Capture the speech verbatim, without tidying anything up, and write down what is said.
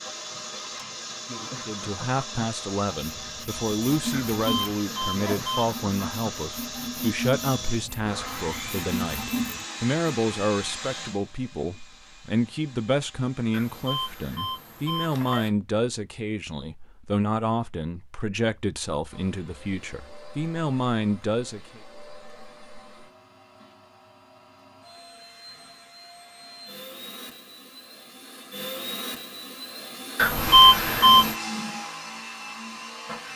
To half past eleven, before Lucy the Resolute permitted Falkland the Helpless to shut up his task book for the night. The Marrables are respectable people, and keep the best company in Clifton. Female mind does occasionally, though not often, project itself into the future. Female mind does occasionally...